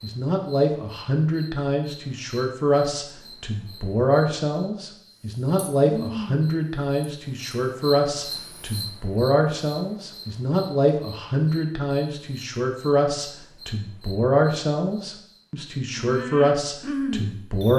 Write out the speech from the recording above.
Is not life 100 times too short for us to bore ourselves? Is not life 100 times too short for us to bore ourselves? Is not life 100 times too short for us to bore ourselves? It's too short for us to bore